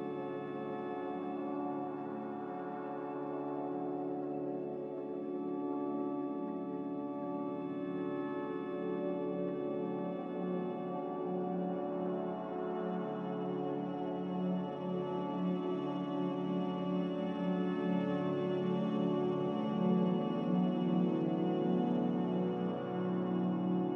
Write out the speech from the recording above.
(no speech)